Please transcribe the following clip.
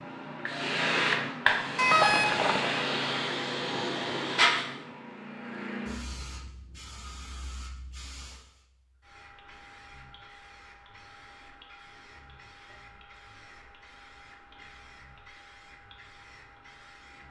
(no speech)